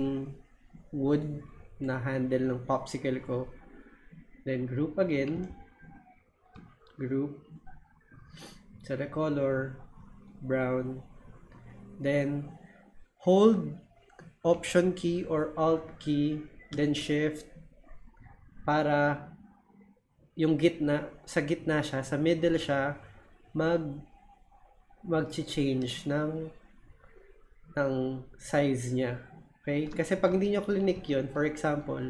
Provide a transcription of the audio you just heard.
wood na handle ng popsicle ko. Then group again. Group. Set a color. Brown. Then hold Option key or Alt key. Then Shift. Para yung gitna, sa gitna siya, sa middle siya, mag-change ng size niya. Okay? Kasi pag hindi nyo clinic yun, for example,